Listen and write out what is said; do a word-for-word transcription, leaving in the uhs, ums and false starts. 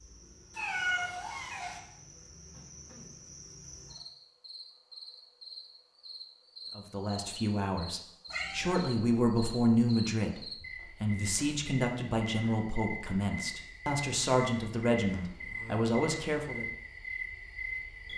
Of the last few hours. Shortly we were before New Madrid, and the siege conducted by General Pope commenced. Master Sergeant of the regiment, I was always careful that